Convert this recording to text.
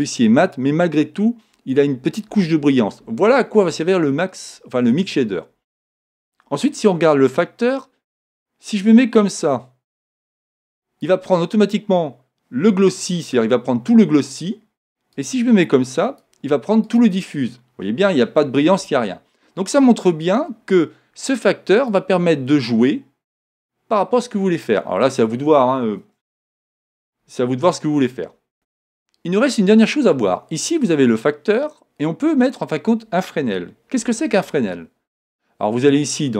Celui-ci est mat, mais malgré tout, il a une petite couche de brillance. Voilà à quoi va servir le mix shader. Ensuite, si on regarde le facteur, si je me mets comme ça, il va prendre automatiquement le glossy, c'est-à-dire il va prendre tout le glossy, et si je me mets comme ça, il va prendre tout le diffuse. Vous voyez bien, il n'y a pas de brillance, il n'y a rien. Donc ça montre bien que ce facteur va permettre de jouer par rapport à ce que vous voulez faire. Alors là, c'est à vous de voir, hein, c'est à vous de voir ce que vous voulez faire. Il nous reste une dernière chose à voir. Ici, vous avez le facteur, et on peut mettre en fin de compte un Fresnel. Qu'est-ce que c'est qu'un Fresnel? Alors vous allez ici dans